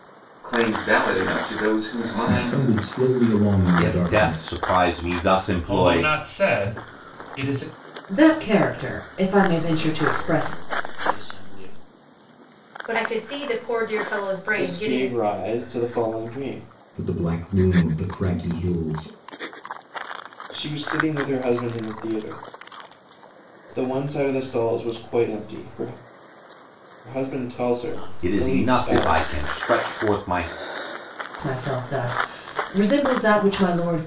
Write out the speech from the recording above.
claims valid enough to those whose minds stumbled slowly along in the darkness. Death surprised me, thus employed. Although not said, it is that character, if I may venture to express it. But I could see the poor dear fellow's brain getting rise to the falling dream. With the black gloom of the craggy hills. She was sitting with her husband in the theater. The one side of the stalls was quite empty. Her husband tells her, "It is enough if I can stretch forth my..." ...myself thus, resembles that which my lord